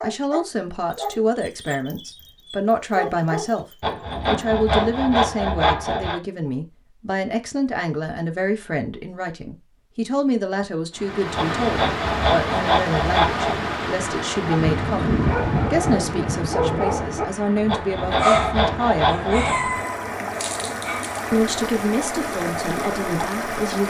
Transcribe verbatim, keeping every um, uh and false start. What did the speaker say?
I shall also impart two other experiments, but not tried by myself, which I will deliver in the same words that they were given me, by an excellent angler and a very friend in writing. He told me the latter was too good to be told, but in a learned language, lest it should be made common. Gesner speaks of such places as are known to be above eight feet high above water. In which to give Mister Thornton a dinner bath as you